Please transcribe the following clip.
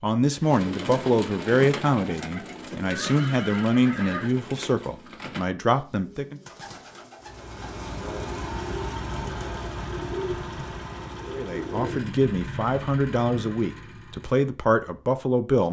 On this morning the buffaloes were very accommodating, and I soon had them running in a beautiful circle, and I dropped them thick and they offered to give me $500 a week to play the part of Buffalo Bill.